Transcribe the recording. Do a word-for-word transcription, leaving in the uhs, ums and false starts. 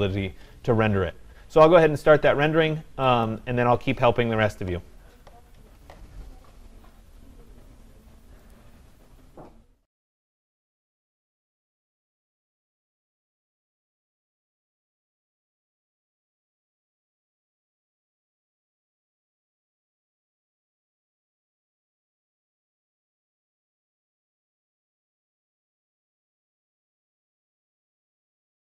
to render it. So I'll go ahead and start that rendering, um, and then I'll keep helping the rest of you.